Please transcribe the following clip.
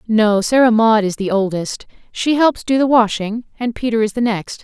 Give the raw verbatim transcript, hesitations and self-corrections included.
No, Sarah Maud is the oldest. She helps do the washing, and Peter is the next.